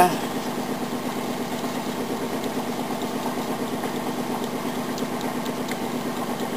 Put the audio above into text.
(no speech)